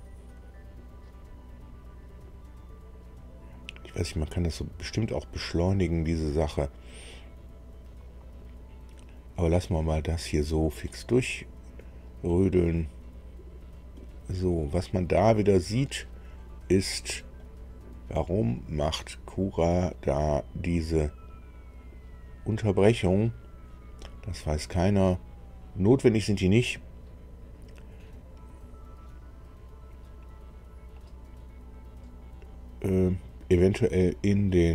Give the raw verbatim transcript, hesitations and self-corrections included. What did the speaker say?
Ich weiß nicht, man kann das so bestimmt auch beschleunigen, diese Sache. Aber lassen wir mal das hier so fix durchrödeln. So, was man da wieder sieht, ist, warum macht Cura da diese Unterbrechung? Das weiß keiner. Notwendig sind die nicht. Äh, eventuell in den